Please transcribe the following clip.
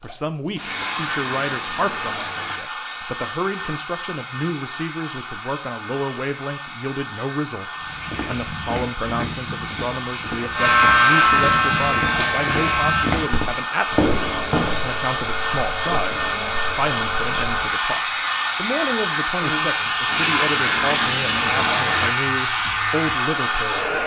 For some weeks, the feature writers harped on the subject, but the hurried construction of new receivers which would work on a lower wavelength yielded no results, and the solemn pronouncements of astronomers to the effect that new celestial bodies could by no possibility have an atmosphere on account of its small size finally put an end to the talk. The morning of the 22nd, the city editor called me and asked me if I knew Old Liverpool.